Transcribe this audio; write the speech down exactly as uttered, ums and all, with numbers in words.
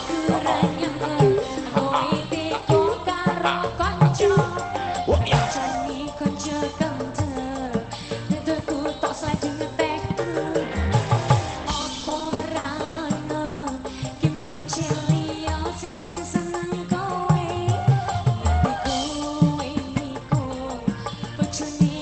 (no speech)